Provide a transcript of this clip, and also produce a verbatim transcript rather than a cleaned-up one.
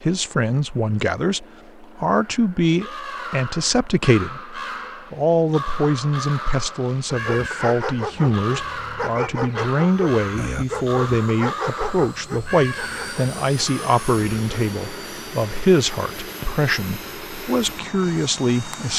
his friends, one gathers, are to be antisepticated. All the poisons and pestilence of their faulty humors are to be drained away before they may approach the white and icy operating table of his heart. Impression was curiously